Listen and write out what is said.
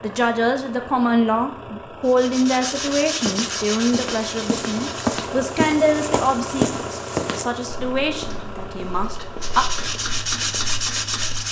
The judges with the common law holding their situations during the pleasure of the king will scandalously observe such a situation that he must act.